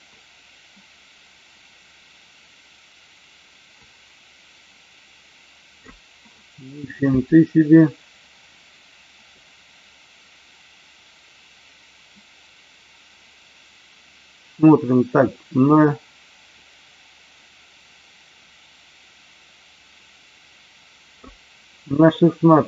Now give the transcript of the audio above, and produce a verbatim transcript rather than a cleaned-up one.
В общем, ты себе смотрим так на на шестнадцать.